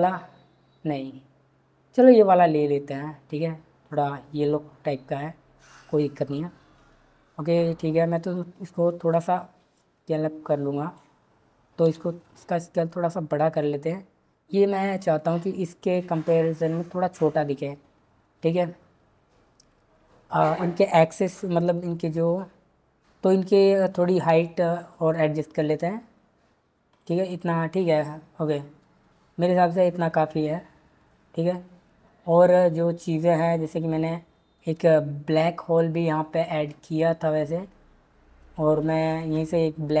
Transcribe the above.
वाला नहीं, चलो ये वाला ले लेते हैं, ठीक है, थोड़ा येलो टाइप का है, कोई दिक्कत नहीं है। ओके ठीक है, मैं तो इसको थोड़ा सा स्केल अप कर लूँगा, तो इसको इसका स्केल थोड़ा सा बड़ा कर लेते हैं। ये मैं चाहता हूँ कि इसके कंपैरिजन में थोड़ा छोटा दिखे, ठीक है। इनके एक्सेस मतलब इनके जो, तो इनके थोड़ी हाइट और एडजस्ट कर लेते हैं, ठीक है, इतना ठीक है। ओके मेरे हिसाब से इतना काफ़ी है, ठीक है। और जो चीज़ें हैं जैसे कि मैंने एक ब्लैक होल भी यहाँ पे ऐड किया था वैसे, और मैं यहीं से एक ब्लैक